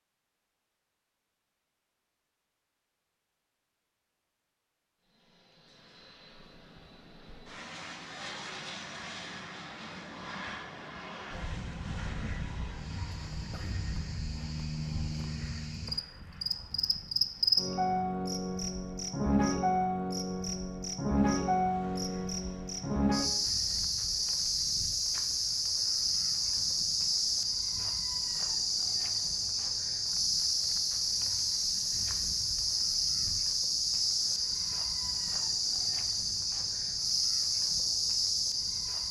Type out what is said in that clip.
(no speech)